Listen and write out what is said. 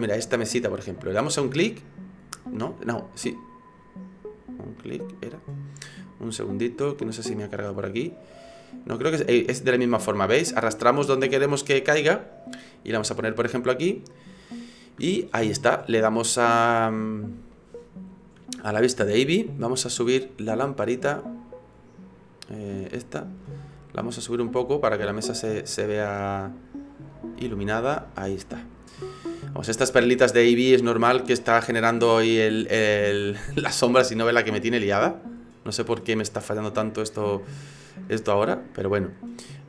Mira, esta mesita, por ejemplo. Le damos a un clic. No, sí. Un clic, era. Un segundito, que no sé si me ha cargado por aquí. No, creo que es de la misma forma, ¿veis? Arrastramos donde queremos que caiga. Y le vamos a poner, por ejemplo, aquí. Y ahí está. Le damos a la vista de Eevee. Vamos a subir la lamparita. Esta. La vamos a subir un poco para que la mesa se vea iluminada. Ahí está. Vamos, estas perlitas de Eevee es normal que está generando hoy la sombra, si no ve la que me tiene liada. No sé por qué me está fallando tanto esto ahora, pero bueno.